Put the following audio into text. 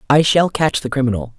I shall catch the criminal.